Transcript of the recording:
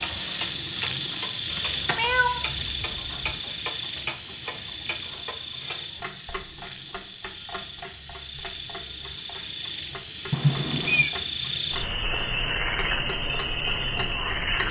(no speech)